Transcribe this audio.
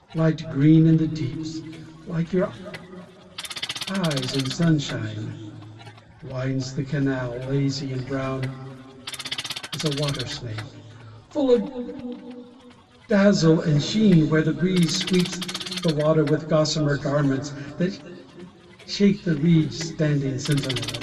light green in the deeps, like your eyes in sunshine, winds the canal, lazy and brown as a water snake, full of dazzle and sheen, where the breeze sweeps the water with gossamer garments that shake the reeds standing sentinel.